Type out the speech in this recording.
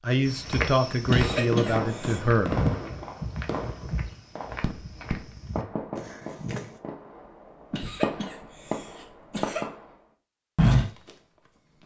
I used to talk a great deal about it to her.